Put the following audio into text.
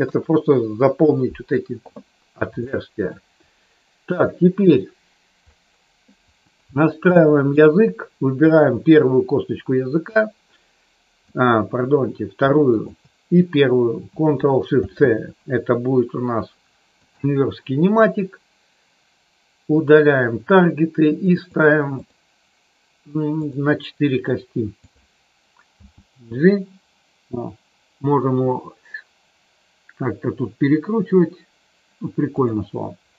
Это просто заполнить вот эти отверстия. Так, теперь настраиваем язык, выбираем первую косточку языка, вторую и первую, Ctrl-Shift-C, это будет у нас Universe Kinematic. Удаляем таргеты и ставим на 4 кости. Можем его как-то тут перекручивать. Прикольно с вами.